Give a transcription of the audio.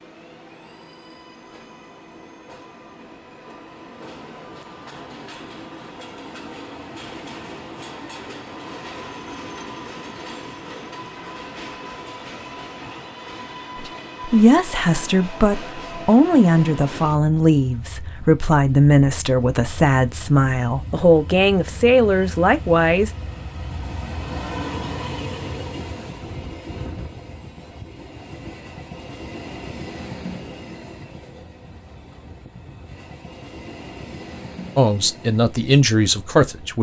"Yes, Hester, but only under the fallen leaves," replied the minister with a sad smile. The whole gang of sailors likewise. And not the injuries of Carthage,